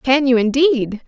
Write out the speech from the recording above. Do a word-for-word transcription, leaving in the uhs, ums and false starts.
Can you indeed?